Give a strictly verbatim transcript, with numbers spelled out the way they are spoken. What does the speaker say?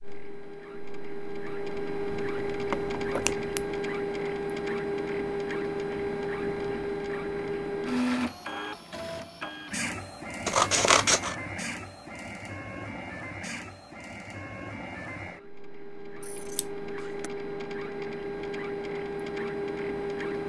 (no speech)